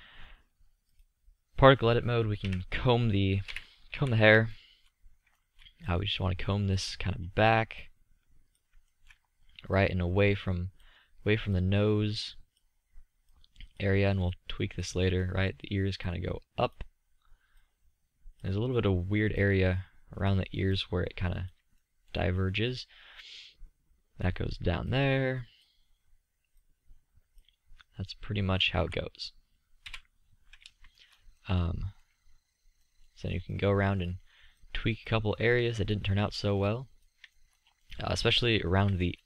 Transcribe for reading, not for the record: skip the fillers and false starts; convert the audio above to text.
Particle edit mode, we can comb the hair. We just want to comb this kind of back, right, and away from the nose area, and we'll tweak this later, right? The ears kind of go up. There's a little bit of weird area around the ears where it kind of diverges. That goes down there. That's pretty much how it goes. So you can go around and tweak a couple areas that didn't turn out so well, especially around the